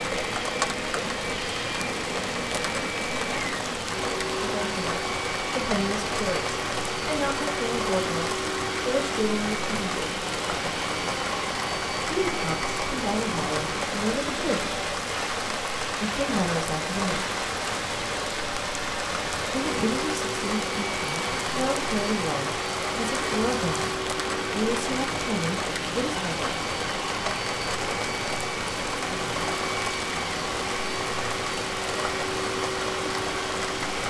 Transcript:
The plane was closed, and not the full wardrobe. They were shooting with people. These cups and down the hall, and over the bridge. And came out of the back of the night. In the 1860s picture, held very well, as if it were a band. They were seen up turning, it is heavy.